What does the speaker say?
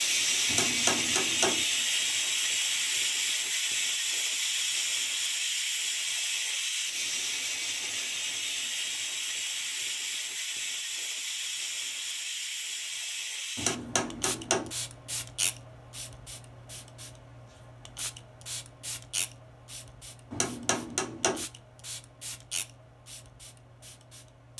(no speech)